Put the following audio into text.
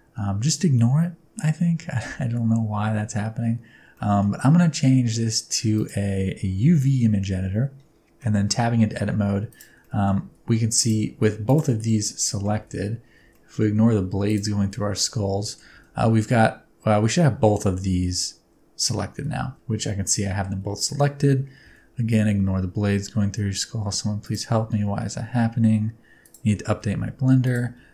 Just ignore it, I think. I don't know why that's happening. But I'm going to change this to a UV image editor, and then tabbing into edit mode, we can see with both of these selected, if we ignore the blades going through our skulls, we should have both of these selected now, which I can see I have them both selected. Again, ignore the blades going through your skull. Someone please help me. Why is that happening? Need to update my Blender.